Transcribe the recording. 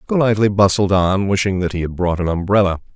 politely bustled on, wishing that he had brought an umbrella.